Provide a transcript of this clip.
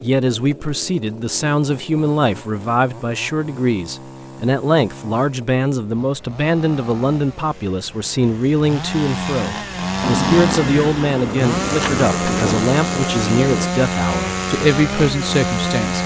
Yet as we proceeded, the sounds of human life revived by sure degrees, and at length large bands of the most abandoned of a London populace were seen reeling to and fro. The spirits of the old man again flickered up as a lamp which is near its death hour. To every present circumstance